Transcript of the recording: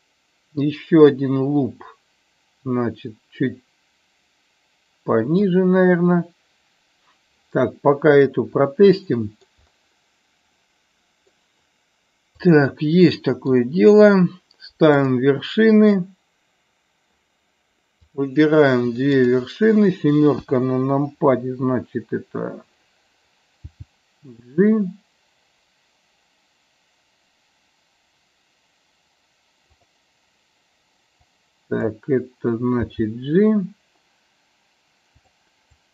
Еще один луп. Значит, чуть пониже, наверное. Так, пока эту протестим. Так, есть такое дело. Ставим вершины. Выбираем две вершины. Семерка на нампаде, значит, это G. Так, это значит G.